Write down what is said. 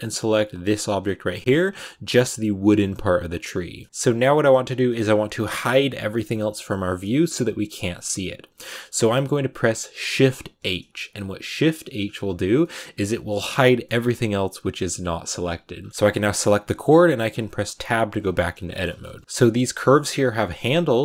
and select this object right here, just the wooden part of the tree. So now what I want to do is I want to hide everything else from our view so that we can't see it. So I'm going to press Shift H, and what Shift H will do is it will hide everything else which is not selected. So I can now select the chord and I can press Tab to go back into edit mode. So these curves here have handles.